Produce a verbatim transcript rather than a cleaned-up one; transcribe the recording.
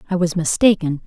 I was mistaken.